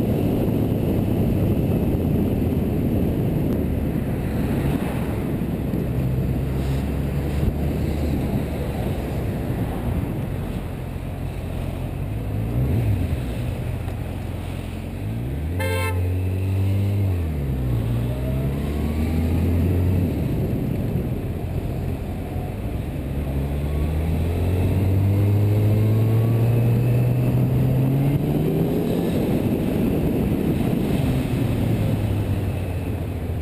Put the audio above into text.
(no speech)